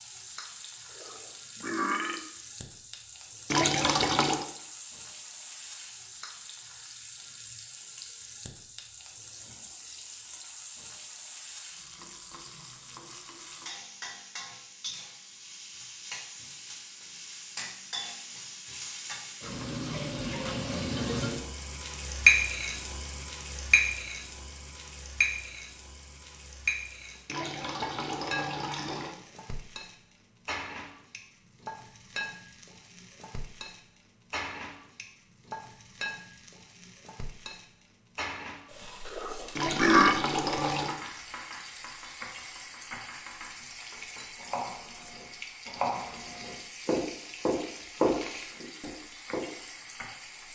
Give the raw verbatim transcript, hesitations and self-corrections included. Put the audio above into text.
(no speech)